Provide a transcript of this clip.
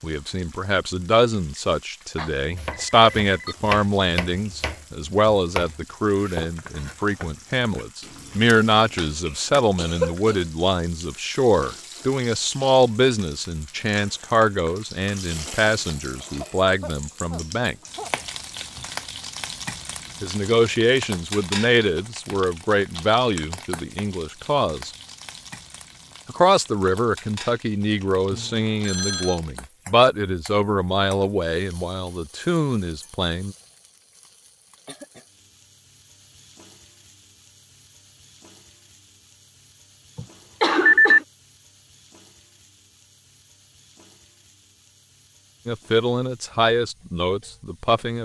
We have seen perhaps a dozen such today, stopping at the farm landings, as well as at the crude and infrequent hamlets, mere notches of settlement in the wooded lines of shore, doing a small business in chance cargoes and in passengers who flag them from the bank. His negotiations with the natives were of great value to the English cause. Across the river, a Kentucky Negro is singing in the gloaming, but it is over a mile away, and while the tune is playing, a fiddle in its highest notes, the puffing